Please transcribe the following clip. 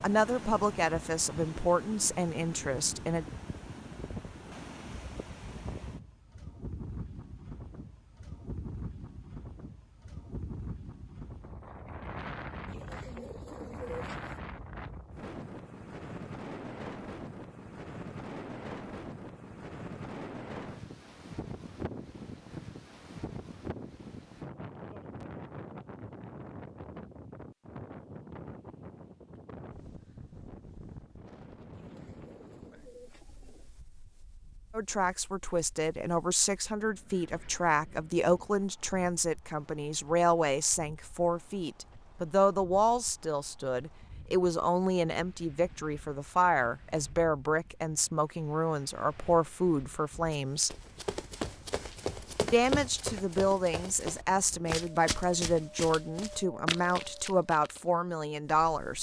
Another public edifice of importance and interest in tracks were twisted and over 600 feet of track of the Oakland Transit Company's railway sank 4 feet. But though the walls still stood, it was only an empty victory for the fire, as bare brick and smoking ruins are poor food for flames. Damage to the buildings is estimated by President Jordan to amount to about $4 million.